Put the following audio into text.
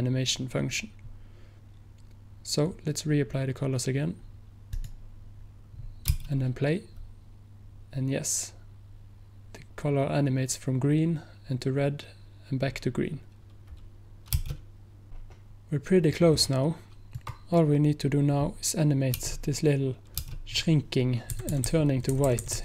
animation function. So let's reapply the colors again and then play, and yes, the color animates from green into red and back to green. We're pretty close now. All we need to do now is animate this little shrinking and turning to white